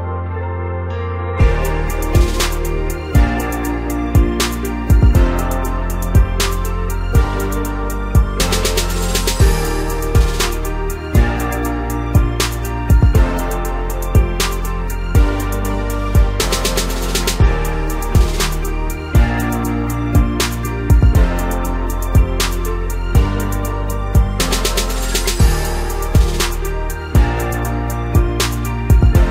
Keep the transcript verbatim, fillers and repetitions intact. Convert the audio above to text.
(no speech)